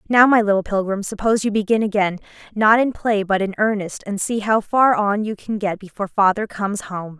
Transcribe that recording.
Now, my little pilgrim, suppose you begin again, not in play but in earnest, and see how far on you can get before Father comes home."